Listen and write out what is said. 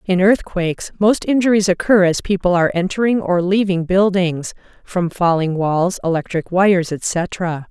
In earthquakes, most injuries occur as people are entering or leaving buildings, from falling walls, electric wires, etc.